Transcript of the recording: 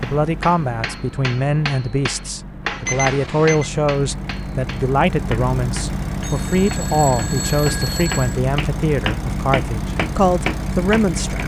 bloody combats between men and beasts, the gladiatorial shows that delighted the Romans, were free to all who chose to frequent the amphitheater of Carthage. Called the Remonstrance.